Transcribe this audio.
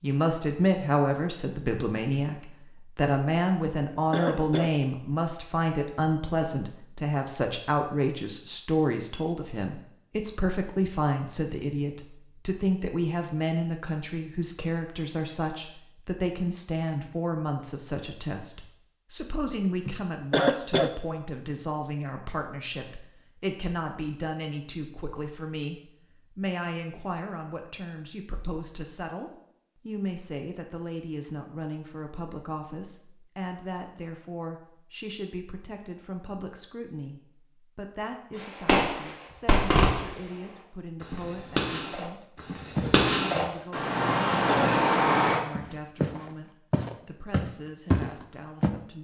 "You must admit, however," said the Bibliomaniac, "that a man with an honorable name must find it unpleasant to have such outrageous stories told of him." "It's perfectly fine," said the Idiot, "to think that we have men in the country whose characters are such that they can stand 4 months of such a test. Supposing we come at once to the point of dissolving our partnership. It cannot be done any too quickly for me. May I inquire on what terms you propose to settle?" "You may say that the lady is not running for a public office, and that, therefore, she should be protected from public scrutiny. But that is a fallacy," said Mr. Idiot, putting the poet at his point. Marked after a moment. The Prentices had asked Alice up to